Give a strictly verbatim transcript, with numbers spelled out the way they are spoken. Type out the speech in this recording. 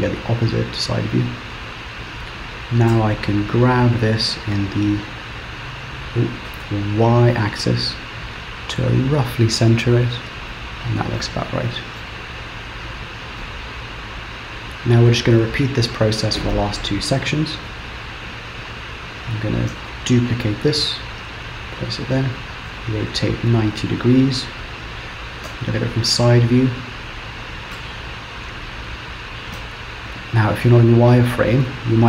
get the opposite side view. Now I can grab this in the y-axis to roughly center it, and that looks about right. Now we're just going to repeat this process for the last two sections. I'm going to duplicate this, place it there, rotate ninety degrees, look at it from side view. Now if you're not in the wireframe, you might